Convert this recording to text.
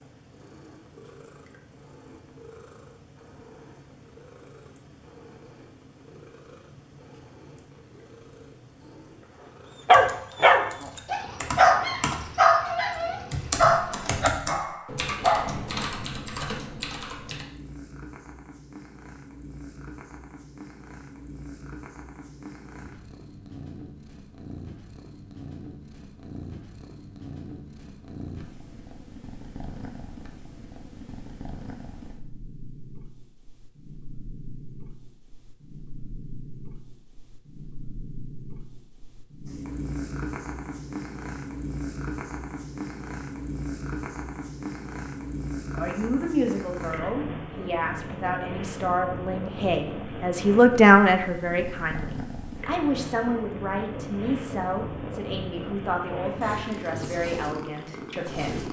Are you the musical girl? He asked without any startling hey, as he looked down at her very kindly. I wish someone would write to me so, said Amy, who thought the old-fashioned dress very elegant. Took hit.